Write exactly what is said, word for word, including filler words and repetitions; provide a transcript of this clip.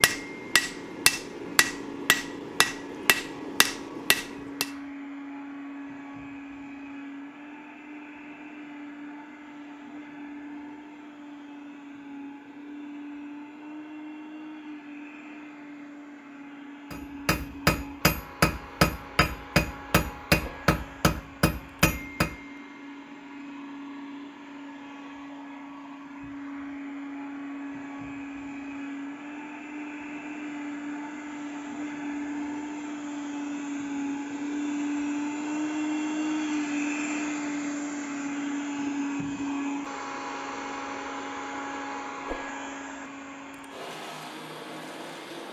(no speech)